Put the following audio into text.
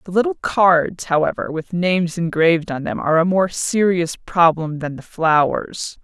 The little cards, however, with names engraved on them, are a more serious problem than the flowers.